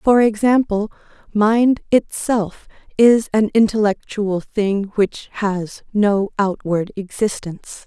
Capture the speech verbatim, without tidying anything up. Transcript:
For example, mind itself is an intellectual thing which has no outward existence.